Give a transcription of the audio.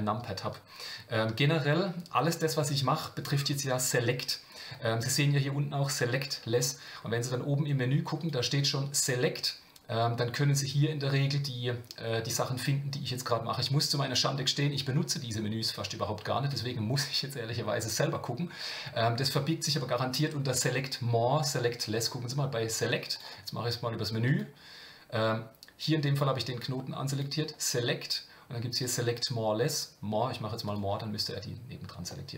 Numpad habe. Generell, alles das, was ich mache, betrifft jetzt ja Select. Sie sehen ja hier unten auch Select Less. Und wenn Sie dann oben im Menü gucken, da steht schon Select. Dann können Sie hier in der Regel die Sachen finden, die ich jetzt gerade mache. Ich muss zu meiner Schande gestehen, ich benutze diese Menüs fast überhaupt gar nicht, deswegen muss ich jetzt ehrlicherweise selber gucken. Das verbirgt sich aber garantiert unter Select More, Select Less. Gucken Sie mal bei Select, jetzt mache ich es mal übers Menü. Hier in dem Fall habe ich den Knoten anselektiert, Select, und dann gibt es hier Select More Less, More, ich mache jetzt mal More, dann müsste er die nebendran selektieren.